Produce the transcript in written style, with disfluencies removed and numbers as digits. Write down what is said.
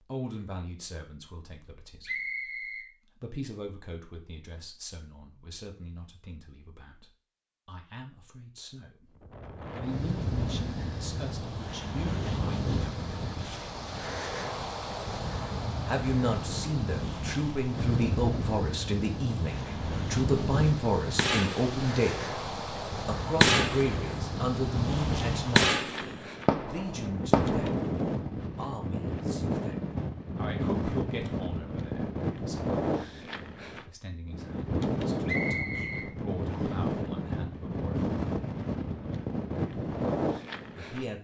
Old and valued servants will take liberties. The piece of overcoat with the address sewn on was certainly not a thing to leave about. I am afraid so. The illumination and the skirts of which you Have you not seen them trooping through the oak forest in the evening, through the pine forest in open day, across the prairies under the moon at night? Legions of them, armies of them. I hope you'll get on over there, said the man, extending his hand towards a flint, broad and powerful, and the handle of a rifle. He had